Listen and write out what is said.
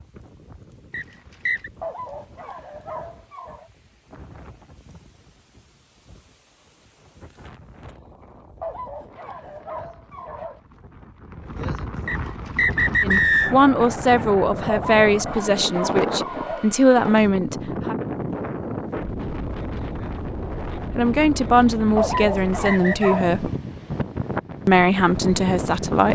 In one or several of her various possessions which, until that moment, and I'm going to bundle them all together and send them to her. Mary Hampton to her satellite.